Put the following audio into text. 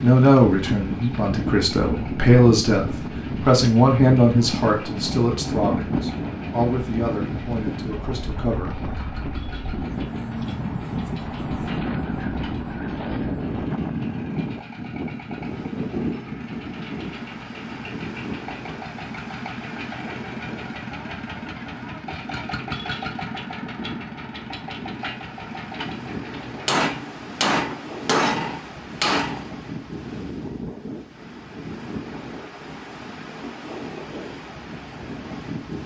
"No, no," returned Monte Cristo, pale as death, pressing one hand on his heart to still its throbbings, while with the other he pointed to a crystal cover.